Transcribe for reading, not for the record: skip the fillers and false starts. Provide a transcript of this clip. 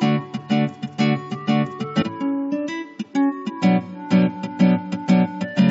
(no speech)